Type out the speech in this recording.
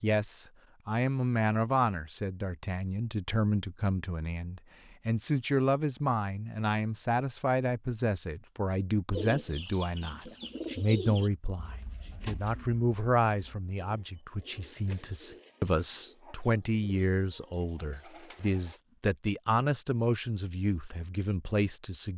"Yes, I am a man of honor," said D'Artagnan, determined to come to an end; "and since your love is mine, and I am satisfied I possess it, for I do possess it, do I not?" She made no reply. She did not remove her eyes from the object which she seemed to see. "Of us 20 years older, it is that the honest emotions of youth have given place to